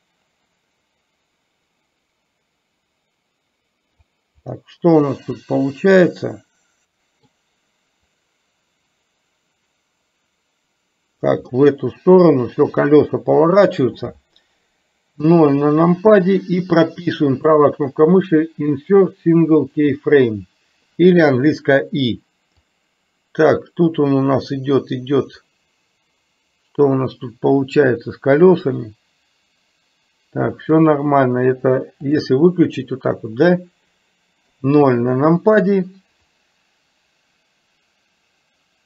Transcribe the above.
Так, что у нас тут получается? Так, в эту сторону все, колеса поворачиваются. 0 на нампаде и прописываем правая кнопка мыши Insert Single Keyframe или английская I. Так, тут он у нас идет. Что у нас тут получается с колесами? Так, все нормально. Это если выключить вот так вот, да? 0 на нампаде.